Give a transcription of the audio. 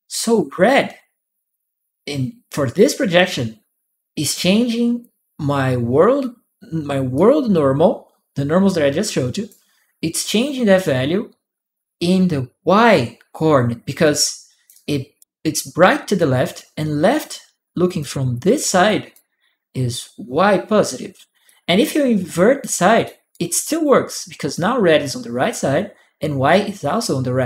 So red, for this projection, is changing my world normal, the normals that I just showed you. It's changing that value in the y coordinate because it's bright to the left, and left looking from this side is y positive. And if you invert the side, it still works because now red is on the right side and y is also on the right.